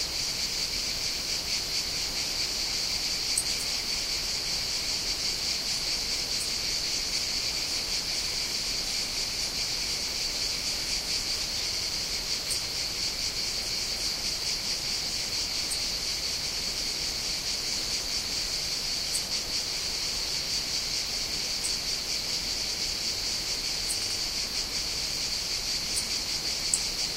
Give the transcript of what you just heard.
(no speech)